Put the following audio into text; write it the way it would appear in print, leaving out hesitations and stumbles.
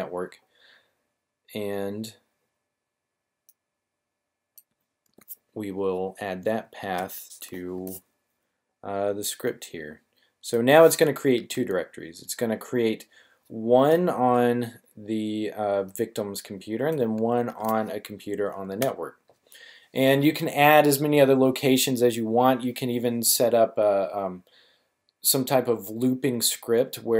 network. And we will add that path to the script here. So now it's going to create two directories. It's going to create one on the victim's computer and then one on a computer on the network. And you can add as many other locations as you want. You can even set up some type of looping script where